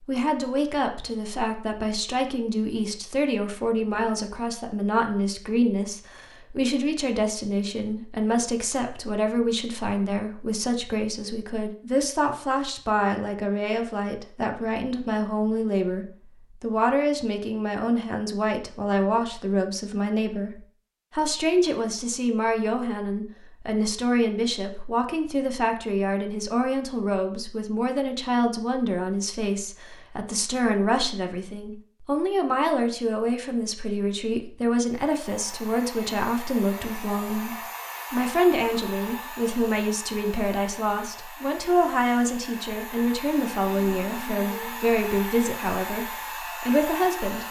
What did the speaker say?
We had to wake up to the fact that by striking due east 30 or 40 miles across that monotonous greenness, we should reach our destination, and must accept whatever we should find there with such grace as we could. This thought flashed by like a ray of light that brightened my homely labor. The water is making my own hands white while I wash the robes of my neighbor. How strange it was to see Mar Johannan, a Nestorian bishop, walking through the factory yard in his oriental robes with more than a child's wonder on his face at the stir and rush of everything. Only a mile or two away from this pretty retreat, there was an edifice towards which I often looked with longing. My friend Angeline, with whom I used to read Paradise Lost, went to Ohio as a teacher and returned the following year, for a very brief visit, however, and with a husband,